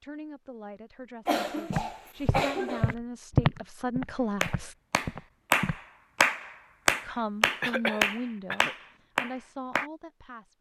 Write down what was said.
Turning up the light at her dressing table, she sat down in a state of sudden collapse. Come from your window, and I saw all that passed